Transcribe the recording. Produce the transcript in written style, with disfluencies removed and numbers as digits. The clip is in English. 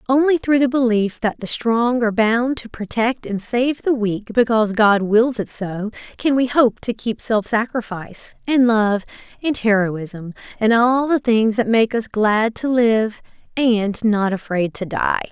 only through the belief that the strong are bound to protect and save the weak because God wills it so, can we hope to keep self-sacrifice and love and heroism and all the things that make us glad to live and not afraid to die.